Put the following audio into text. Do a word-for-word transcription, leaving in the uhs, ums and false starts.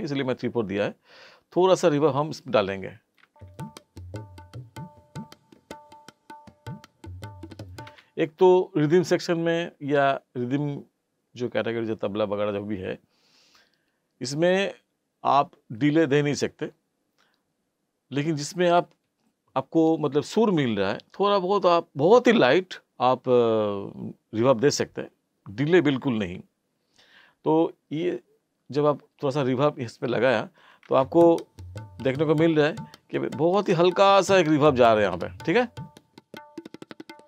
इसलिए मैं three four दिया है। थोड़ा सा रिवर्ब हम इसमें डालेंगे। एक तो रिदम सेक्शन में या रिदम जो कैटेगरी जो तबला वगैरह जो भी है, इसमें आप डिले दे नहीं सकते, लेकिन जिसमें आप आपको मतलब सुर मिल रहा है, थोड़ा बहुत आप बहुत ही लाइट आप रिवर्ब दे सकते हैं, डिले बिल्कुल नहीं। तो ये जब आप थोड़ा सा रिवर्ब इसमें लगाया तो आपको देखने को मिल रहा है कि बहुत ही हल्का सा एक रिवर्ब जा रहा है यहाँ पे, ठीक है।